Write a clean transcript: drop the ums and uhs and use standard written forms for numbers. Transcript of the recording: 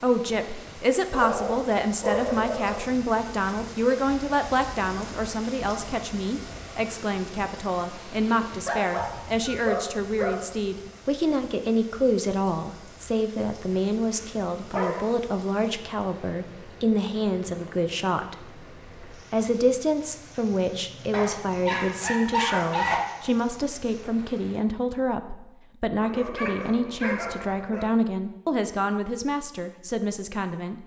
Oh, Jip, is it possible that instead of my capturing Black Donald, you are going to let Black Donald or somebody else catch me?" exclaimed Capitola in mock despair, as she urged her wearied steed. "We cannot get any clues at all, save that the man was killed by a bullet of large caliber in the hands of a good shot. As the distance from which it was fired would seem to show, she must escape from Kitty and hold her up, but not give Kitty any chance to drag her down again." "Will has gone with his master," said Mrs. Condiment,